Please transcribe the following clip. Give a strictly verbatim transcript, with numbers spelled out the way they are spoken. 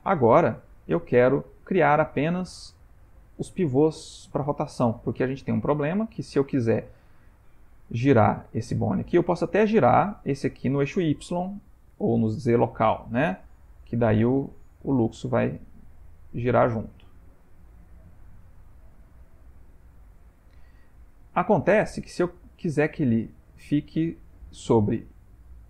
Agora, eu quero criar apenas os pivôs para rotação, porque a gente tem um problema que se eu quiser girar esse bone aqui, eu posso até girar esse aqui no eixo Y ou no Z local, né? Que daí o, o luxo vai girar junto. Acontece que se eu quiser que ele fique sobre